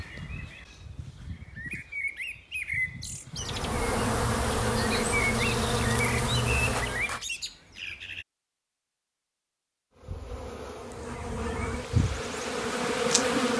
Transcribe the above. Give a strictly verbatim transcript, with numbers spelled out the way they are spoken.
(no speech)